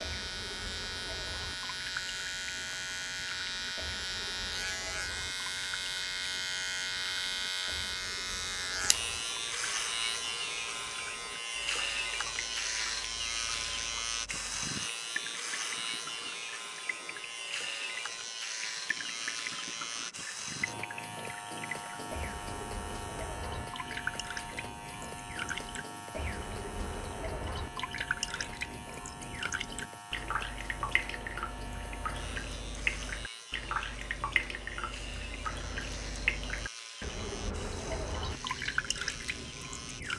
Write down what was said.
(no speech)